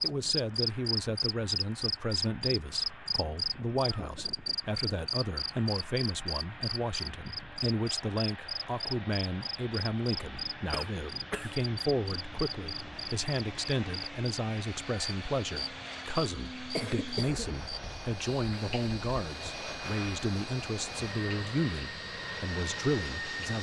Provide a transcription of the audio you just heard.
It was said that he was at the residence of President Davis, called the White House, after that other and more famous one at Washington, in which the lank, awkward man Abraham Lincoln now lived. He came forward quickly, his hand extended and his eyes expressing pleasure. Cousin Dick Mason had joined the Home Guards, raised in the interests of the old Union, and was drilling zealously.